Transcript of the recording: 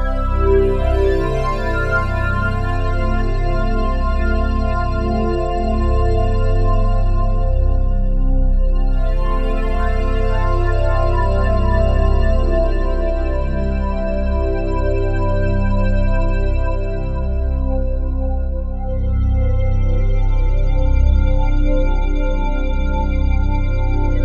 (no speech)